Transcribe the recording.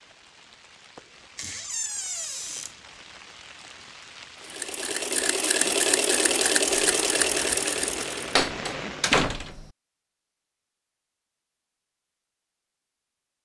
(no speech)